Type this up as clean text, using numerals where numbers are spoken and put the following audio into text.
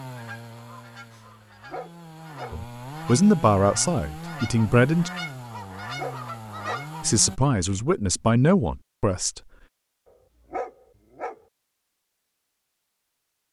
was in the bar outside, eating bread and his surprise was witnessed by no one.